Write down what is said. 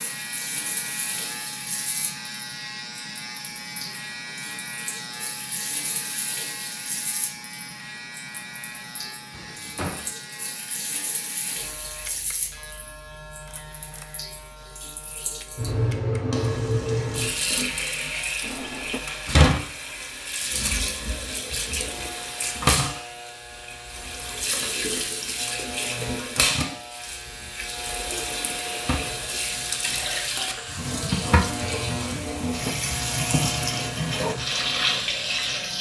(no speech)